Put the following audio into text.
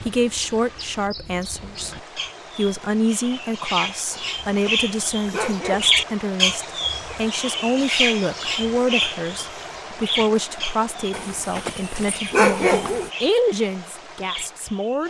He gave short, sharp answers. He was uneasy and cross, unable to discern between jest and earnest, anxious only for a look, a word of hers, before which to prostrate himself in penitent humility. "Injuns!" gasped Smord.